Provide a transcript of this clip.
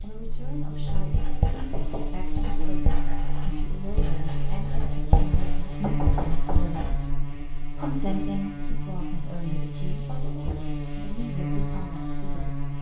On the return of Shai back to his purpose, and to the lowland and the magnificent women, consenting, he brought not only the key, but the horse, and immediately unlocked the door.